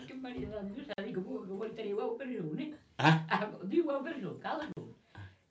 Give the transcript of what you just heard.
(no speech)